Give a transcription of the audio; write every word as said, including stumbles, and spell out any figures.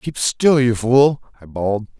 Keep still, you fool, I bawled.